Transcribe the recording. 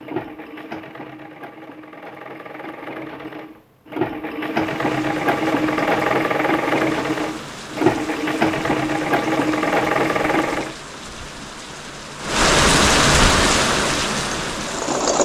(no speech)